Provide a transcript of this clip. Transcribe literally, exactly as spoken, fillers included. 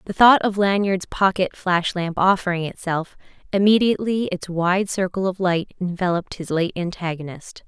The thought of Lanyard's pocket flash lamp offering itself, immediately its wide circle of light enveloped his late antagonist.